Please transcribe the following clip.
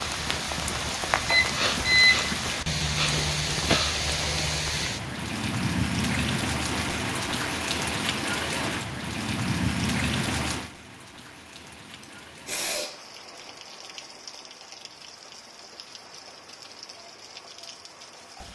(no speech)